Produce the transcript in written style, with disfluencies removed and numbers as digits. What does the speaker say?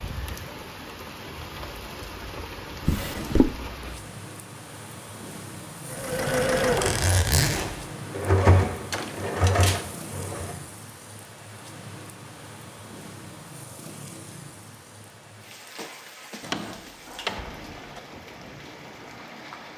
(no speech)